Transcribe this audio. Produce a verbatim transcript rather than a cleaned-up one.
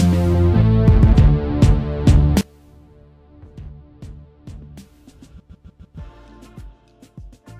(no speech)